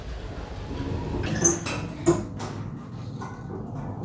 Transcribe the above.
(no speech)